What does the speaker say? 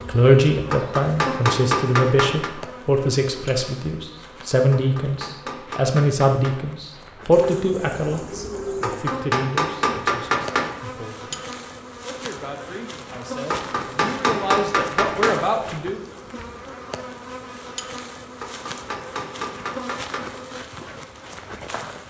Clergy at that time consisted of a bishop, 4 to 6 presbyters, 7 deacons, as many subdeacons, 42 acolytes, 50 readers. Look here, Godfrey, I said, do you realize that what we're about to do?